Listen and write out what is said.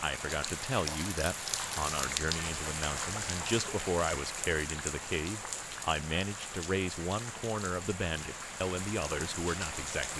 I forgot to tell you that, on our journey into the mountains, and just before I was carried into the cave, I managed to raise one corner of the bandit, and the others, who were not exactly